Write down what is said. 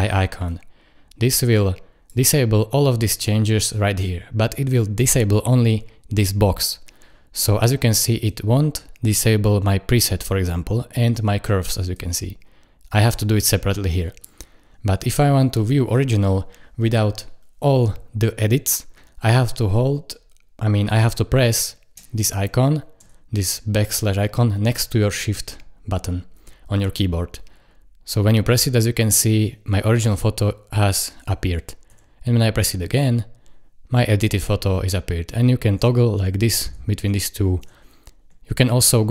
icon. This will disable all of these changes right here, but it will disable only this box. So as you can see, it won't disable my preset, for example, and my curves, as you can see. I have to do it separately here. But if I want to view original without all the edits, I have to press this icon, this backslash icon next to your shift button on your keyboard. So when you press it, as you can see, my original photo has appeared. And when I press it again, my edited photo is appeared. And you can toggle like this between these two. You can also